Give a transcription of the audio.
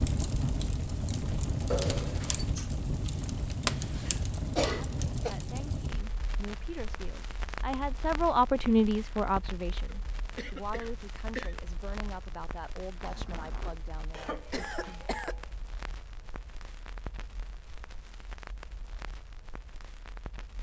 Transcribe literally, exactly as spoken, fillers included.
At Dengki, near Petersfield, I had several opportunities for observation. Guadalupe country is burning up about that old Dutchman I plugged down there.